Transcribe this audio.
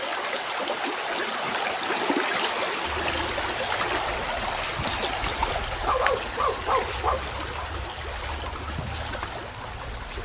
(no speech)